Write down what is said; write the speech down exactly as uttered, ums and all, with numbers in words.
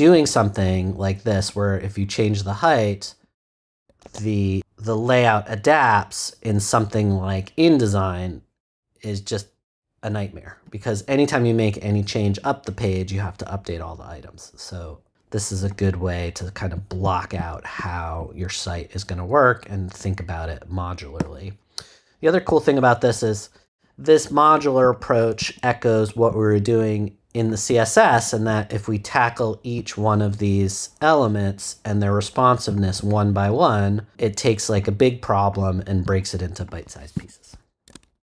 doing something like this, where if you change the height, the the layout adapts in something like InDesign, is just a nightmare, because anytime you make any change up the page, you have to update all the items. So this is a good way to kind of block out how your site is going to work and think about it modularly. The other cool thing about this is this modular approach echoes what we were doing in the C S S, and that if we tackle each one of these elements and their responsiveness one by one, it takes like a big problem and breaks it into bite-sized pieces.